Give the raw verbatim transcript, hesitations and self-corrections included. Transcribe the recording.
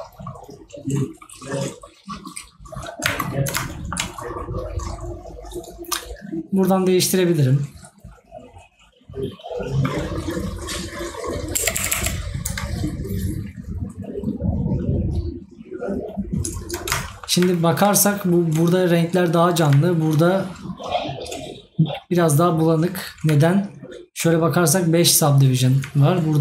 Buradan değiştirebilirim. Şimdi bakarsak bu burada renkler daha canlı. Burada biraz daha bulanık. Neden? Şöyle bakarsak beş subdivision var. Burada